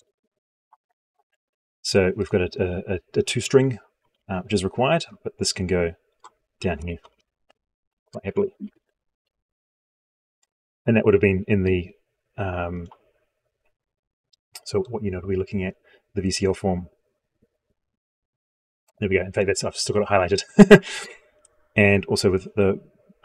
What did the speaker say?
So we've got a 2-string, which is required, but this can go down here quite happily. And that would have been in the, so what unit are we looking at? The VCL form. There we go. In fact, I've still got it highlighted. And also with the